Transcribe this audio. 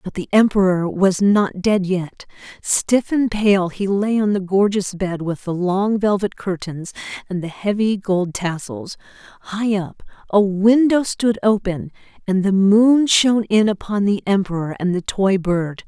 But the emperor was not dead yet. Stiff and pale, he lay on the gorgeous bed with the long velvet curtains and the heavy gold tassels. High up, a window stood open, and the moon shone in upon the emperor and the toy bird.